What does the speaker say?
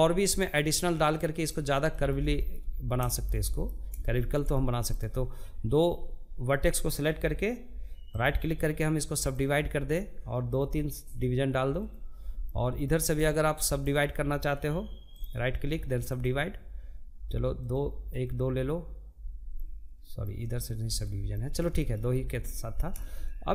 और भी इसमें एडिशनल डाल करके इसको ज़्यादा कर्विली बना सकते हैं, इसको कर्विकल तो हम बना सकते हैं। तो 2 वर्टेक्स को सिलेक्ट करके राइट क्लिक करके हम इसको सब डिवाइड कर दें और 2-3 डिवीजन डाल दो। और इधर से भी अगर आप सब डिवाइड करना चाहते हो, राइट क्लिक देन सब डिवाइड, चलो 2 ले लो, सॉरी इधर से नहीं सब डिवीजन है, चलो ठीक है 2 ही के साथ था।